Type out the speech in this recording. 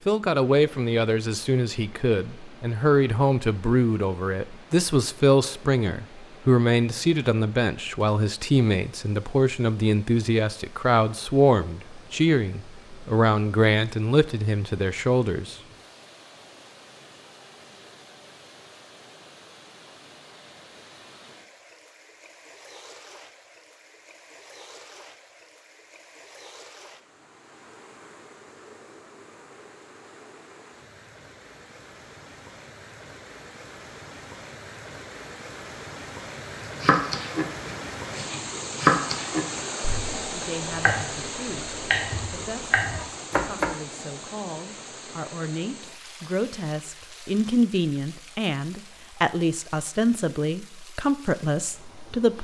Phil got away from the others as soon as he could, and hurried home to brood over it. This was Phil Springer, who remained seated on the bench while his teammates and a portion of the enthusiastic crowd swarmed, cheering, around Grant and lifted him to their shoulders. They have a fruit, the vegetables, properly so called, are ornate, grotesque, inconvenient, and, at least ostensibly, comfortless to the